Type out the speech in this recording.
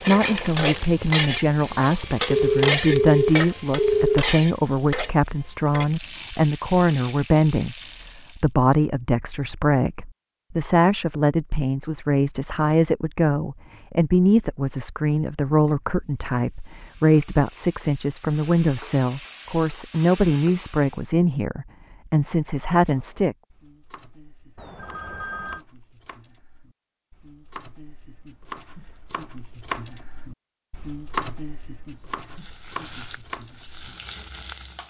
Not until he had taken in the general aspect of the room did Dundee look at the thing over which Captain Strawn and the coroner were bending, the body of Dexter Sprague. The sash of leaded panes was raised as high as it would go, and beneath it was a screen of the roller curtain type, raised about 6 inches from the window sill. Of course, nobody knew Sprague was in here, and since his hat and stick